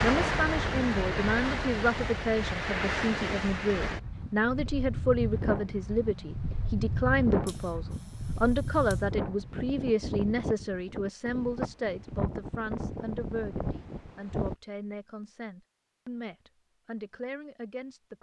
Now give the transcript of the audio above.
When the Spanish envoy demanded his ratification of the Treaty of Madrid, now that he had fully recovered his liberty, he declined the proposal, under colour that it was previously necessary to assemble the states both of France and of Burgundy, and to obtain their consent, and met, and declaring against the